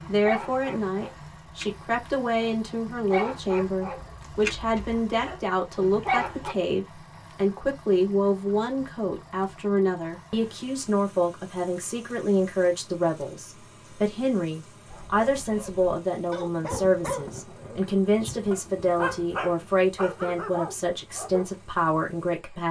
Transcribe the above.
Therefore at night she crept away into her little chamber, which had been decked out to look like the cave, and quickly wove one coat after another. He accused Norfolk of having secretly encouraged the rebels, but Henry, either sensible of that nobleman's services, and convinced of his fidelity, or afraid to offend one of such extensive power and great capacity,